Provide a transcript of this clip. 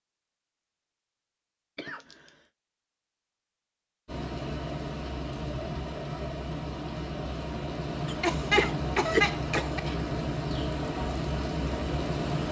(no speech)